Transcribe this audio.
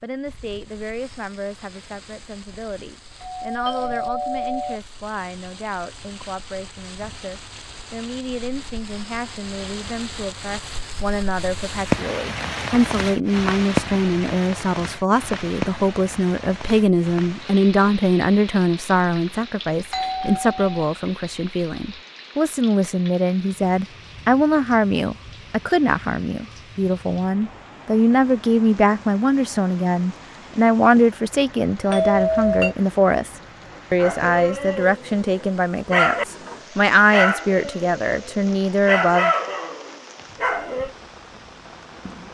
but in the state, the various members have a separate sensibility, and although their ultimate interests lie, no doubt, in cooperation and justice, their immediate instinct and passion may lead them to oppress one another perpetually. Hence a latent minor strain in Aristotle's philosophy, the hopeless note of paganism, and in Dante an undertone of sorrow and sacrifice, inseparable from Christian feeling. Listen, Midden, he said. I will not harm you. I could not harm you, beautiful one, though you never gave me back my Wonderstone again, and I wandered forsaken till I died of hunger in the forest. Curious eyes, the direction taken by my glance, my eye and spirit together, turned neither above